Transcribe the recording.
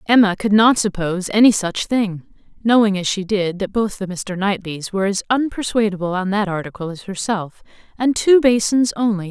Emma could not suppose any such thing, knowing as she did that both the Mr. Knightleys were as unpersuadable on that article as herself, and 2 basins only